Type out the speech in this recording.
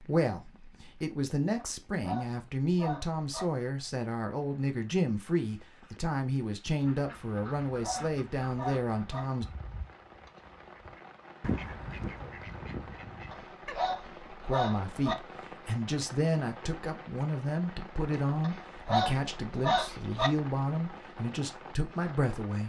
Well, it was the next spring after me and Tom Sawyer set our old nigger Jim free, the time he was chained up for a runaway slave down there on Tom's... well, my feet. And just then I took up one of them to put it on, and I catched a glimpse of the heel bottom, and it just took my breath away.